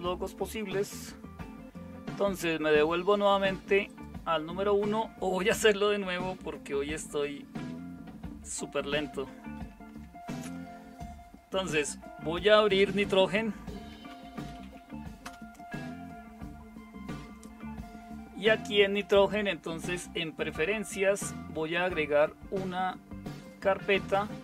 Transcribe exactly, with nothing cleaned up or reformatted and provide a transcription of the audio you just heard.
logos posibles. Entonces me devuelvo nuevamente al número uno, o voy a hacerlo de nuevo porque hoy estoy súper lento. Entonces voy a abrir Nitrogen y aquí en Nitrogen, entonces en preferencias voy a agregar una carpeta